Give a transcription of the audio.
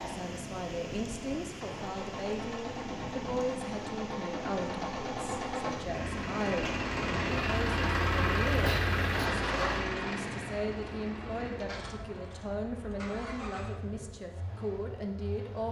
satisfy their instincts for father baby, the boys had to include other topics, such as hiring, used to say that he employed that particular tone from a naughty love of mischief, could and did all